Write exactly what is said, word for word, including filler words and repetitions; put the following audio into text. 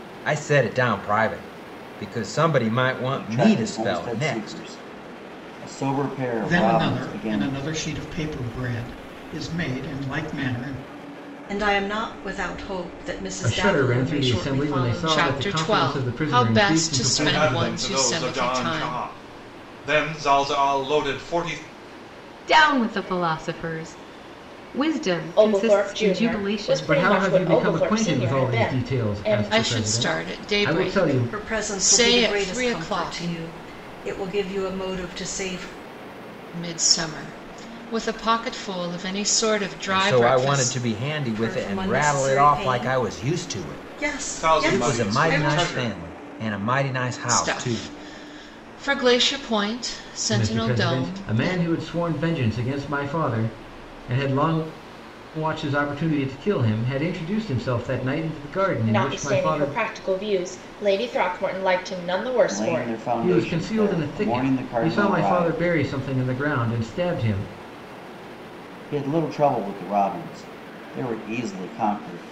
I set it down private because somebody might want me to spell it next. A silver pair of then another, again. and another sheet of paper bread is made in like manner. And I am not without hope that Missus Davenport may shortly follow. Chapter twelve. How best to spend one's Yosemite time. Then Zalzal loaded forty... Down with the philosophers. Wisdom consists in jubilation. But how have you become acquainted with all these details? I should start at daybreak. I will tell you. Her presence will be the greatest comfort to you. It will give you a motive to save midsummer. With a pocket full of any sort of dry so breakfast. So I wanted to be handy with it and rattle it off pain. like I was used to it. Yes, yes. It was a mighty nice family and a mighty nice house Stuff. too. For Glacier Point, Sentinel Dome. A man who had sworn vengeance against my father and had long watched his opportunity to kill him had introduced himself that night into the garden in which my father... her practical views, Lady Throckmorton liked him none the worse for it. He was concealed in a thicket. He saw my father bury something in the ground and stabbed him. He had little trouble with the Robins. They were easily conquered.